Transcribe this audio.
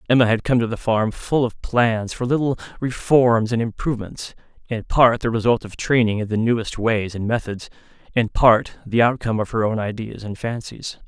Emma had come to the farm full of plans for little reforms and improvements, in part the result of training in the newest ways and methods, in part the outcome of her own ideas and fancies.